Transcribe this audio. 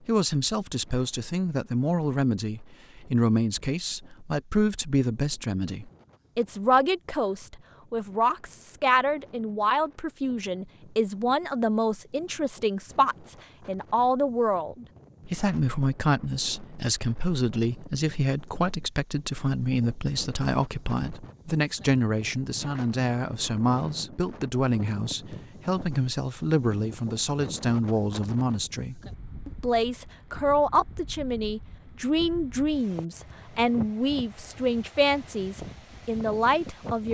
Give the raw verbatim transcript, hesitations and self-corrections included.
He was himself disposed to think that the moral remedy in Romaine's case might prove to be the best remedy. Its rugged coast, with rocks scattered in wild profusion, is one of the most interesting spots in all the world. He thanked me for my kindness as composedly as if he had quite expected to find me in the place that I occupied. The next generation, the son and heir of Sir Miles, built the dwelling-house, helping himself liberally from the solid stone walls of the monastery. Blaze curl up the chimney, dream dreams, and weave strange fancies in the light of your